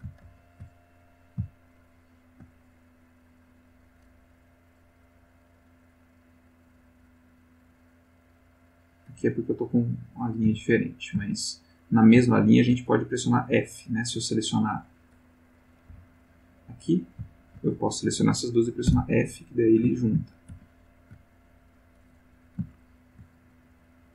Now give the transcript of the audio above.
Aqui é porque eu estou com uma linha diferente, mas na mesma linha a gente pode pressionar F, né? Se eu selecionar aqui, eu posso selecionar essas duas e pressionar F, que daí ele junta.